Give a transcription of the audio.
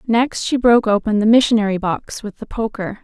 Next, she broke open the missionary box with the poker.